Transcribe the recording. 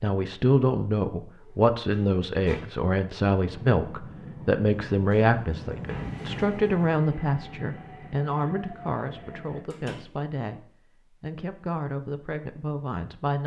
Now we still don't know what's in those eggs or Aunt Sally's milk that makes them react as they do. Strutted around the pasture, and armored cars patrolled the fence by day and kept guard over the pregnant bovines by night.